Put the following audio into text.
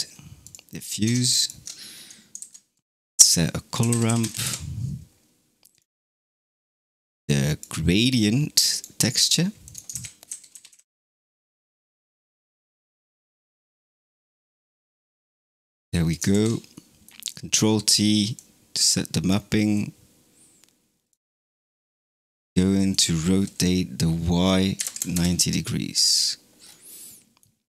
select diffuse, set a color ramp, the gradient texture, there we go. Control T to set the mapping. Going to rotate the Y 90 degrees.